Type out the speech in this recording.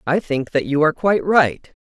I think that you are quite right.